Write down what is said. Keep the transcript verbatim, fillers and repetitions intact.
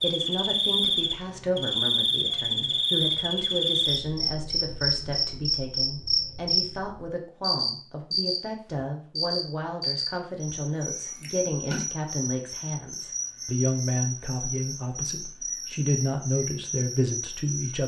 It is not a thing to be passed over, murmured the attorney, who had come to a decision as to the first step to be taken, and he thought with a qualm of the effect of one of Wilder's confidential notes getting into Captain Lake's hands. The young man copying opposite, she did not notice their visits to each other.